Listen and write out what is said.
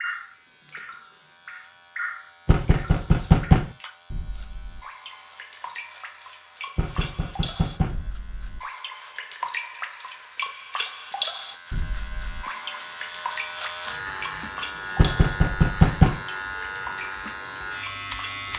(no speech)